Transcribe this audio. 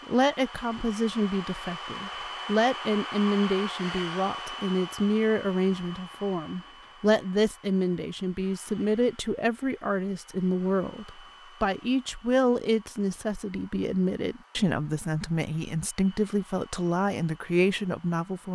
Let a composition be defective. Let an emendation be wrought in its mere arrangement of form. Let this emendation be submitted to every artist in the world. By each will its necessity be admitted. Of the sentiment he instinctively felt to lie in the creation of novel forms